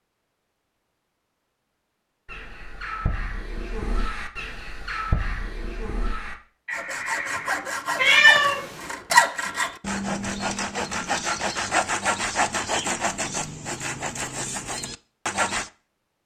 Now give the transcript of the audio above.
(no speech)